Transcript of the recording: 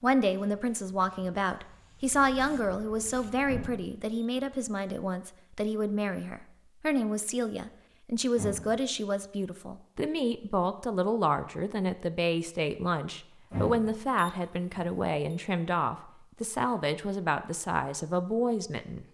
One day, when the prince was walking about, he saw a young girl who was so very pretty that he made up his mind at once that he would marry her. Her name was Celia, and she was as good as she was beautiful. The meat bulked a little larger than at the Bay State lunch, but when the fat had been cut away and trimmed off, the salvage was about the size of a boy's mitten.